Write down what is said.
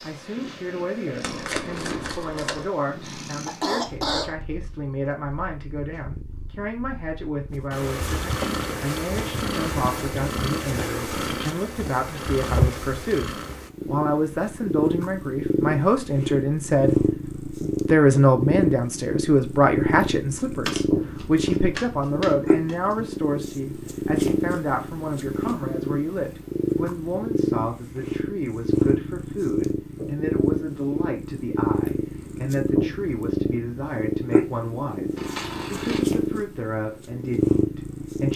I soon cleared away the earth, and pulling up the door, found the staircase, which I hastily made up my mind to go down. Carrying my hatchet with me by way of protection, I managed to jump off without any injury, and looked about to see if I was pursued. While I was thus indulging my grief, my host entered and said, "There is an old man downstairs who has brought your hatchet and slippers, which he picked up on the road, and now restores to you, as he found out from one of your comrades where you lived." When the woman saw that the tree was good for food, and that it was a delight to the eye, and that the tree was to be desired to make one wise, she took the fruit thereof, and did eat.